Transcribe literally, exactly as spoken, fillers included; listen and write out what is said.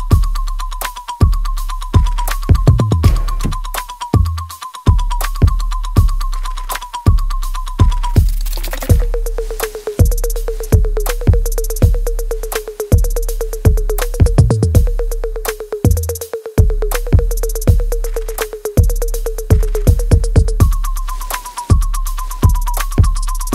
(no speech)